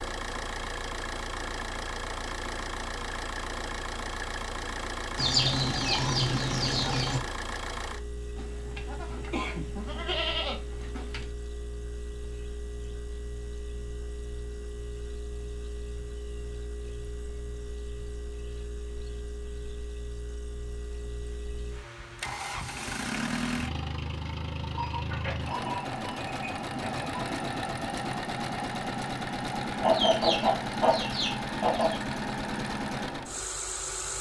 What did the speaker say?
(no speech)